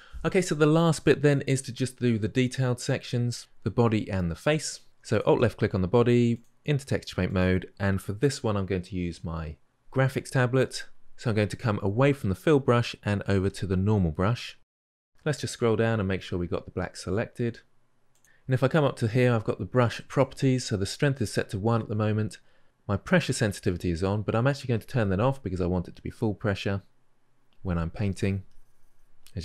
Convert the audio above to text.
Okay, so the last bit then is to just do the detailed sections, the body and the face. So Alt left click on the body, into texture paint mode, and for this one I'm going to use my graphics tablet. So I'm going to come away from the fill brush and over to the normal brush. Let's just scroll down and make sure we got the black selected. And if I come up to here, I've got the brush properties, so the strength is set to 1 at the moment. My pressure sensitivity is on, but I'm actually going to turn that off because I want it to be full pressure when I'm painting.